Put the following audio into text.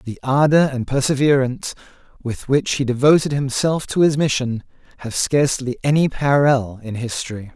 The ardour and perseverance with which he devoted himself to his mission have scarcely any parallel in history.